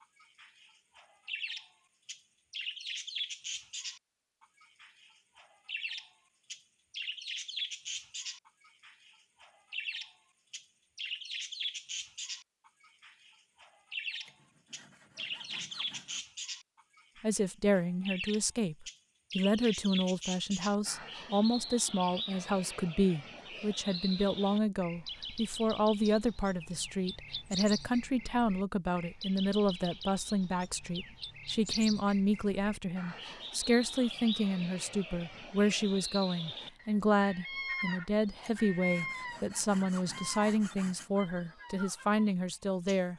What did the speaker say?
As if daring her to escape, he led her to an old-fashioned house, almost as small as house could be, which had been built long ago, before all the other part of the street, and had a country town look about it in the middle of that bustling back street. She came on meekly after him, scarcely thinking in her stupor where she was going, and glad, in a dead, heavy way, that someone was deciding things for her, to his finding her still there,